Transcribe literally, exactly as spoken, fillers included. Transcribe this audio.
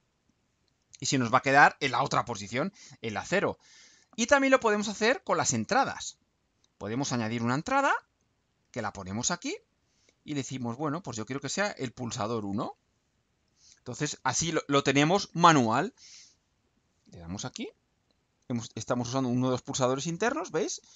Y se nos va a quedar en la otra posición, en la cero. Y también lo podemos hacer con las entradas. Podemos añadir una entrada, que la ponemos aquí, y decimos, bueno, pues yo quiero que sea el pulsador uno. Entonces, así lo, lo tenemos manual. Le damos aquí. Hemos, estamos usando uno de los pulsadores internos, ¿veis?